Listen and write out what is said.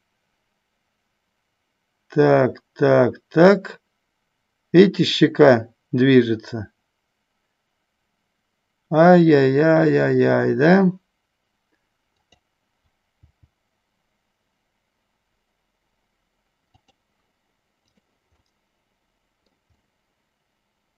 Так. Видите, щека движется. Ай-яй-яй-яй-яй, да?